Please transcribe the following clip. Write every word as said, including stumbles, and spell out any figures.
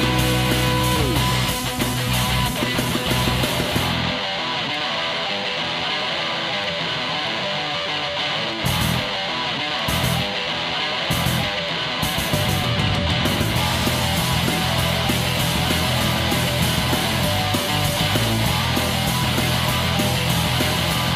(no speech)